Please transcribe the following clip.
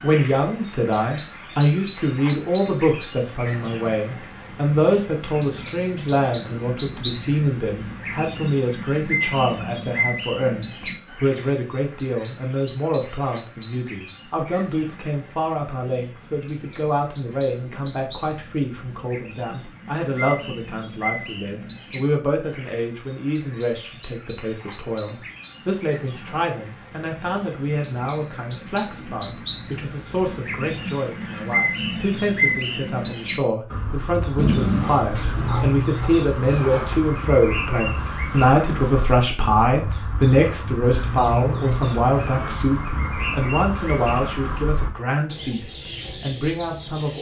"When young," said I used to read all the books that fell in my way, and those that told of strange lands and what was to be seen in them had for me as great a charm as they have for Ernest, who has read a great deal and knows more of plants than you do. Our gum boots came far up our legs, so that we could go out in the rain and come back quite free from cold and damp. I had a love for the kind of life we led, and we were both at an age when ease and rest should take the place of toil. This led me to try them, and I found that we had now a kind of flax plant, which was a source of great joy to my wife. 2 tents had been set up on the shore, in front of which was the fire, and we could see that men went to and fro with planks. Tonight it was a thrush pie, the next a roast fowl or some wild duck soup, and once in a while she would give us a grand feast, and bring out some of